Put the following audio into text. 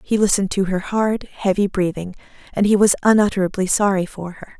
He listened to her hard, heavy breathing, and he was unutterably sorry for her.